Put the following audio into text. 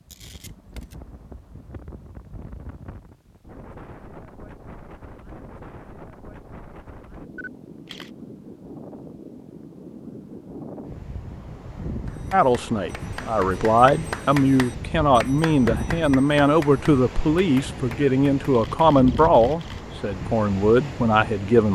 "Rattlesnake," I replied. "You cannot mean to hand the man over to the police for getting into a common brawl," said Cornwood, when I had given